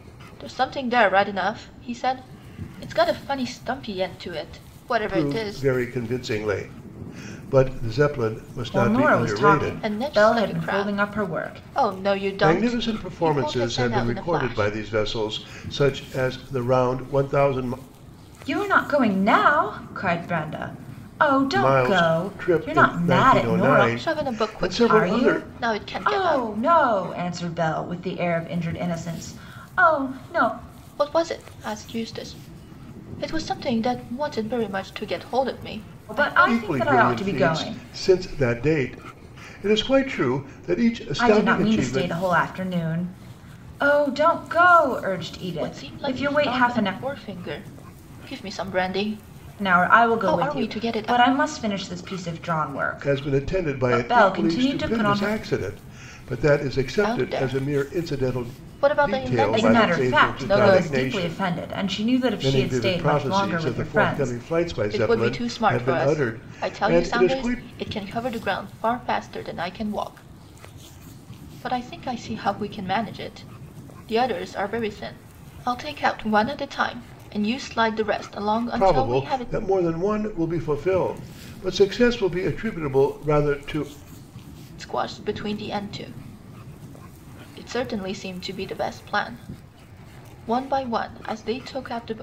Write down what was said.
"There's something there, right enough," he said. "It's got a funny stumpy end to it, whatever it is." Very convincingly. But the Zeppelin must not be underrated. And Belle had been holding up her work. "Oh, no, you don't." Magnificent performances have been recorded by these vessels, such as the round 1,000 "You're not going now?" cried Brenda. "Oh, don't go. You're not mad at Nora." "Shoving a book quick, are you?" "No, it can't get up." "Oh, no," answered Belle with the air of injured innocence. "Oh, no." "What was it?" asked Eustace. "It was something that wanted very much to get hold of me. But I think that I ought to be going." Since that date, it is quite true that each astounding achievement... "I did not mean to stay the whole afternoon." "Oh, don't go," urged Edith. "If you wait half an hour..." "Forefinger. Give me some brandy." "An hour, I will go with you. To get it but I must finish this piece of drawn work." Has been attended by an equally stupendous accident, but that is accepted as a mere incidental What about the inventor? As a matter of fact, Lola was deeply offended, and she knew that if she had stayed much longer with her friends, it would be too smart for us. I tell you, Saunders, it can cover the ground far faster than I can walk. But I think I see how we can manage it. The others are very thin. I'll take out one at a time, and you slide the rest along until we have it. That more than one will be fulfilled, but success will be attributable rather to squashed between the end two. It certainly seemed to be the best plan. One by one, as they took out the